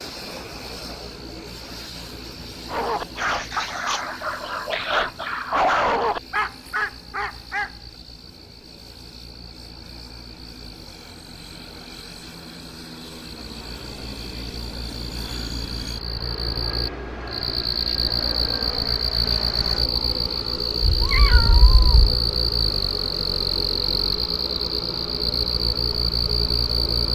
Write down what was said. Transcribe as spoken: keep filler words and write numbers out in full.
(no speech)